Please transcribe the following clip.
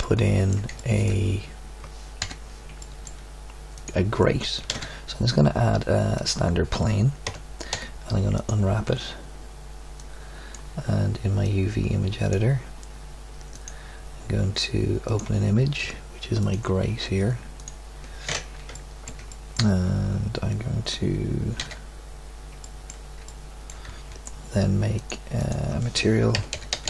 put in a grate. So I'm just going to add a standard plane, and I'm going to unwrap it, and in my UV image editor I'm going to open an image, which is my grate here, and I'm going to then make a material